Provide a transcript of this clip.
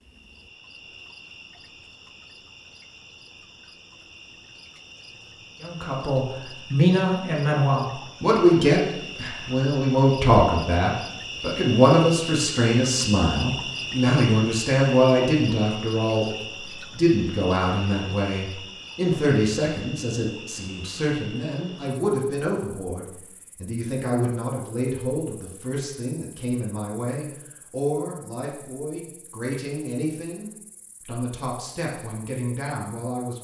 Young couple, Mina and Manuel. What we get? Well, we won't talk of that. But could one of us restrain a smile? Now you understand why I didn't, after all, go out in that way. In 30 seconds, as it seemed certain then, I would have been overboard. And do you think I would not have laid hold of the first thing that came in my way? Or, life buoy, grating, anything? On the top step when getting down while I was